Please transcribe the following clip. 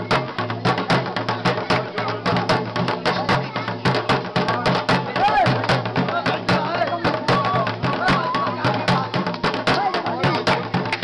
(no speech)